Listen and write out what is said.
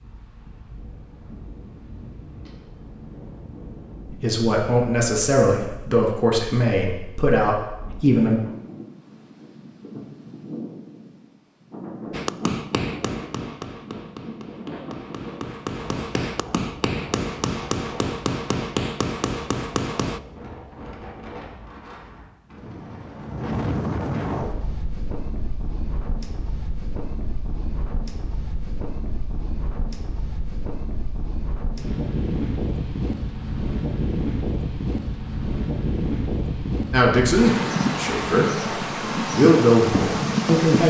is what won't necessarily, though of course it may, put out even a Now, Dixon, chauffeur, we'll go.